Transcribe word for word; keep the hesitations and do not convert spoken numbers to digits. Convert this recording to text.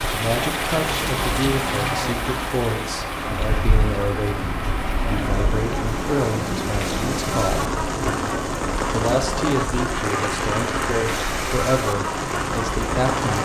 Magic touch of the vehicle, secret chords without being narrated, and vibrate and thrill as Master's call. The last T of V three that stands forth forever is the acme